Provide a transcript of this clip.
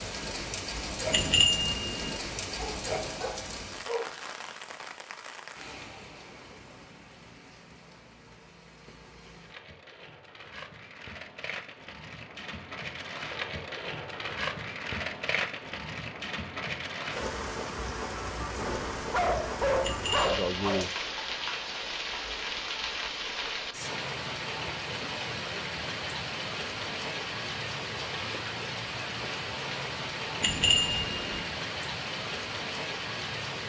(no speech)